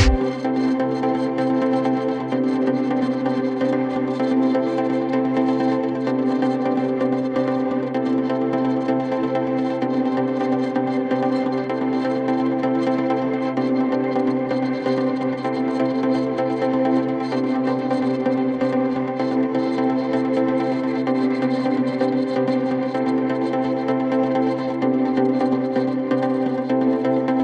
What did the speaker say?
(no speech)